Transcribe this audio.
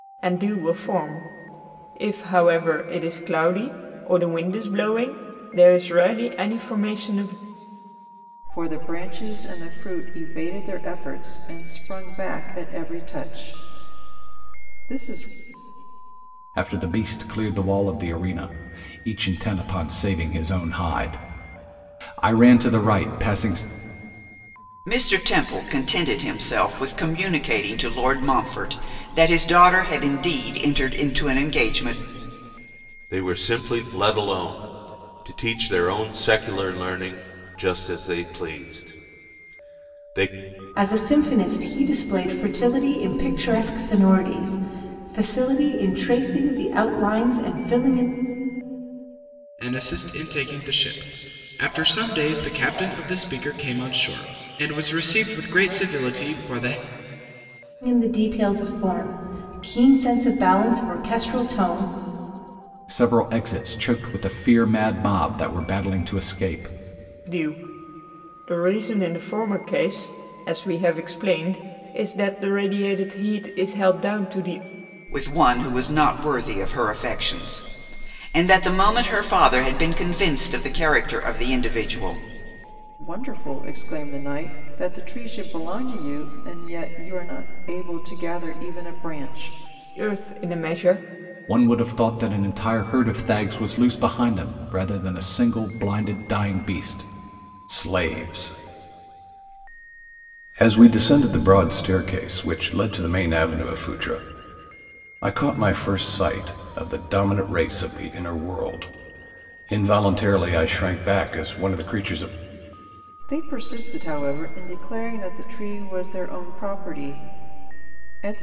and dew will form. If, however, it is cloudy or the wind is blowing, there is rarely any formation of dew. For the branches and the fruit evaded their efforts and sprung back at every touch. This is... After the beast cleared the wall of the arena, each intent upon saving his own hide, I ran to the right, passing... Mr. Temple contented himself with communicating to Lord Montfort that his daughter had indeed entered into an engagement. They were simply let alone to teach their own secular learning just as they pleased. As a symphonist, he displayed fertility in picturesque sonorities, facility in tracing the outlines and filling in, and assist in taking the ship. After some days, the captain of the Speaker came on shore, and was received with great civility by the in the details of form, keen sense of balance of orchestral tone. Several exits choked with the fear-mad mob that were battling to escape. Dew. The reason in the former case, as we have explained, is that the radiated heat is held down to the with one who was not worthy of her affections, and that the moment her father had been convinced of the character of the individual. Wonderful, exclaimed the knight, that the tree should belong to you, and yet you are not able to gather even a branch. Earth in a measure. One would have thought that an entire herd of thags was loose behind them, rather than a single blinded, dying beast. Slaves. As we descended the broad staircase which led to the main avenue of Phutra, I caught my first sight of the dominant race of the inner world. Involuntarily I shrank back as one of the creatures of... They persisted, however, in declaring that the tree was their own property,